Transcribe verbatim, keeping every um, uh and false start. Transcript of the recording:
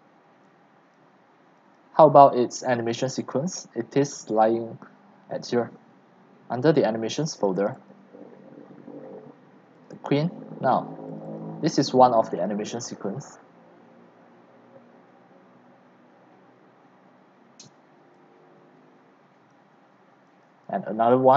How about its animation sequence? It is lying at here under the animations folder. The queen. Now, this is one of the animation sequence. And another one